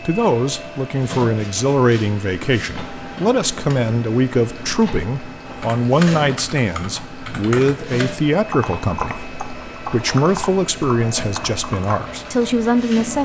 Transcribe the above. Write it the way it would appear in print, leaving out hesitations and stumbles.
To those looking for an exhilarating vacation, let us commend a week of trouping on one-night stands with a theatrical company, which mirthful experience has just been ours. Till she was under necessity.